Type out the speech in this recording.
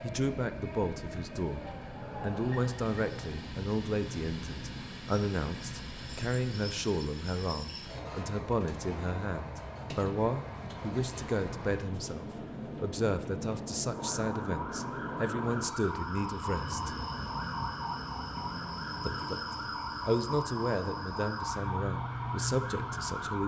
He drew back the bolt of his door, and almost directly an old lady entered, unannounced, carrying her shawl on her arm and her bonnet in her hand. Barrois, who wished to go to bed himself, observed that after such sad events everyone stood in need of rest. But I was not aware that Madame de Saint Méran was subject to such hallucinations.